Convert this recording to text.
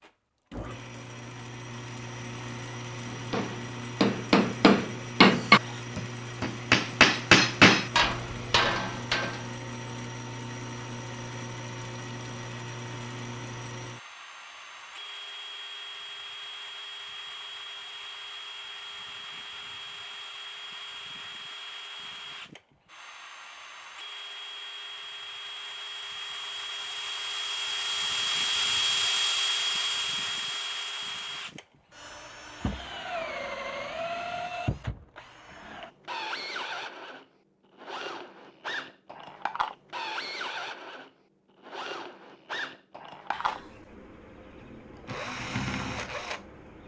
(no speech)